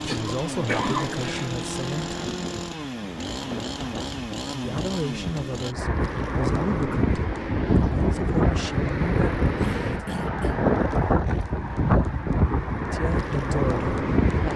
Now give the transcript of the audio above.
She was also happy because she had sand. The adoration of others was lubricated by those of her machinery. Tia adored her.